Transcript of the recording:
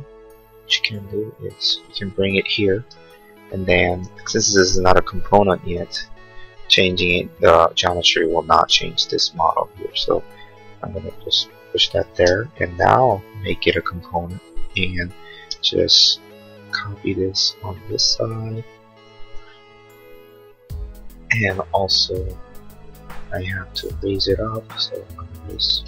what you can do is you can bring it here, and then since this is not a component yet, changing it, the geometry will not change this model here. So I'm going to just push that there, and now make it a component, and just copy this on this side, and also I have to raise it up, so I'm going to raise